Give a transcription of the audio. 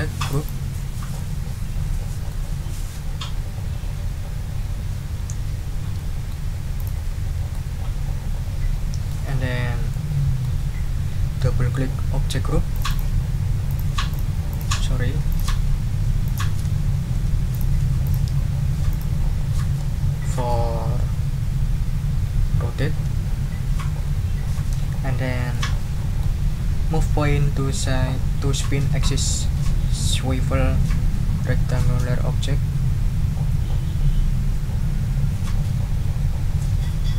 and then double click object group, for rotate, and then move point to side to spin axis swivel rectangular object,